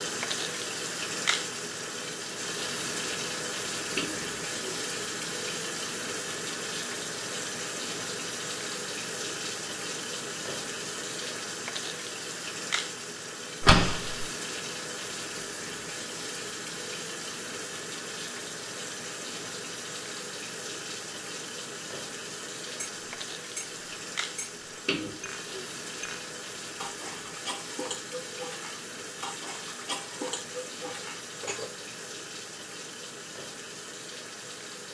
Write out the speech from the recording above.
(no speech)